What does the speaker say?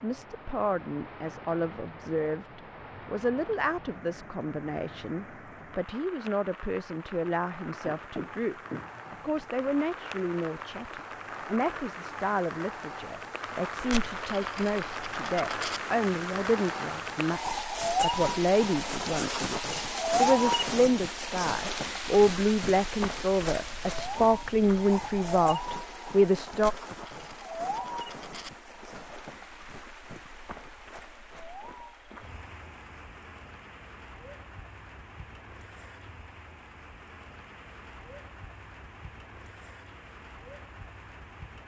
Mr. Pardon, as Olive observed, was a little out of this combination, but he was not a person to allow himself to droop. Of course they were naturally more chatty, and that was the style of literature that seemed to take most today, only they didn't write much but what ladies would want to read. There was a splendid sky, all blue, black and silver, a sparkling wintry vault where the stars